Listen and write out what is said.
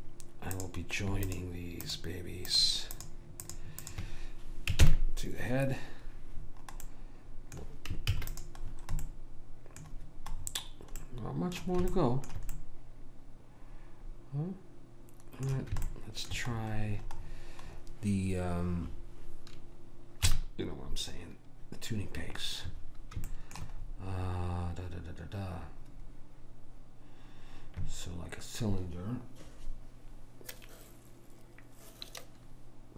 I will be joining these babies to the head. Not much more to go. Let's try the, you know what I'm saying, the tuning pegs. So like a cylinder.